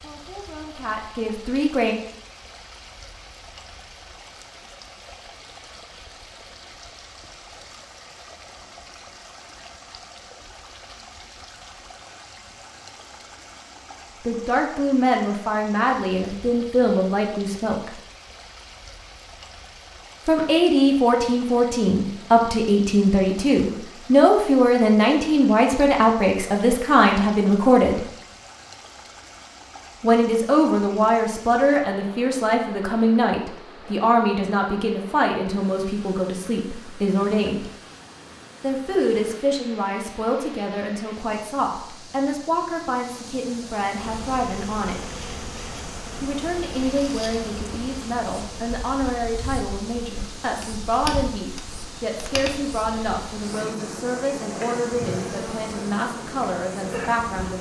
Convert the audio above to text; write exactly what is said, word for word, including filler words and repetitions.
A full-grown cat gives three grains. The dark blue men were firing madly in a thin film of light blue smoke. From A D fourteen fourteen up to eighteen thirty-two, no fewer than nineteen widespread outbreaks of this kind have been recorded. When it is over the wire splutter and the fierce life of the coming night, the army does not begin to fight until most people go to sleep, it is ordained. Their food is fish and rice boiled together until quite soft, and Miss Walker finds the kitten's bread has thriven on it. He returned to England wearing the Cadet's medal and the honorary title of Major. Yes, was broad and deep, yet scarcely broad enough for the robes of service and order ribbons that planted a mask of color against the background of